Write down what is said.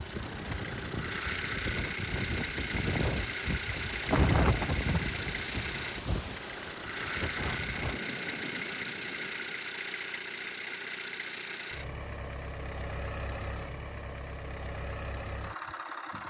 (no speech)